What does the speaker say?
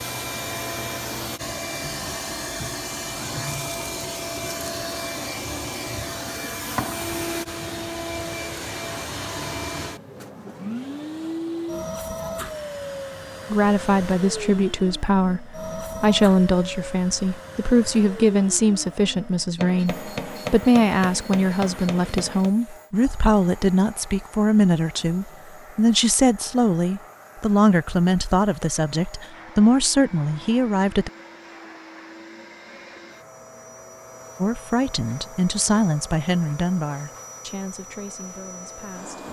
Gratified by this tribute to his power, I shall indulge your fancy. The proofs you have given seem sufficient, Mrs. Vrain. But may I ask when your husband left his home? Ruth Powlett did not speak for a minute or two, and then she said slowly, the longer Clement thought of the subject, the more certainly he arrived at the or frightened into silence by Henry Dunbar. Chance of tracing Verlon's past.